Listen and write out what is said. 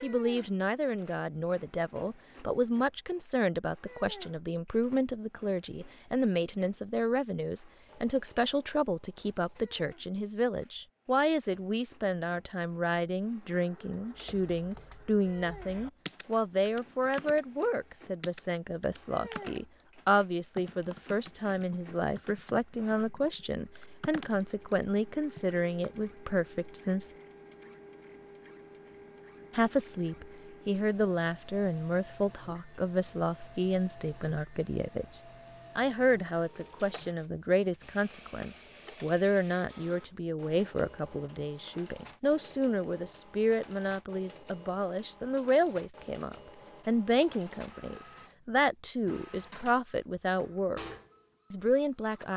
He believed neither in God nor the devil, but was much concerned about the question of the improvement of the clergy and the maintenance of their revenues, and took special trouble to keep up the church in his village. Why is it we spend our time riding, drinking, shooting, doing nothing, while they are forever at work? Said Vasenka Veslovsky, obviously for the first time in his life reflecting on the question, and consequently considering it with perfect sincerity. Half asleep, he heard the laughter and mirthful talk of Veslovsky and Stepan Arkadyevitch. I heard how it's a question of the greatest consequence whether or not you are to be away for a couple of days shooting. No sooner were the spirit monopolies abolished than the railways came up, and banking companies. That, too, is profit without work. His brilliant black